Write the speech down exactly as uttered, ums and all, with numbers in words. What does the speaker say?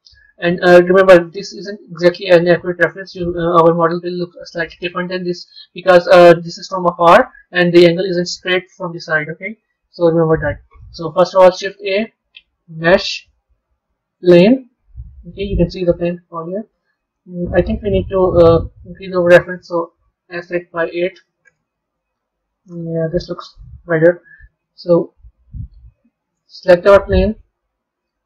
And uh, remember, this isn't exactly an accurate reference. You, uh, our model will look slightly different than this because uh, this is from afar and the angle isn't straight from the side. Okay, so remember that. So first of all, shift A, mesh plane. Okay, you can see the plane on here. Mm, I think we need to uh, increase our reference, so S eight by eight. Yeah, this looks better. So select our plane,